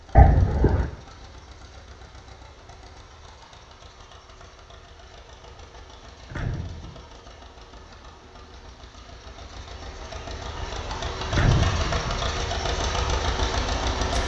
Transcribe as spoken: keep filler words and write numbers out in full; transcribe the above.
(no speech)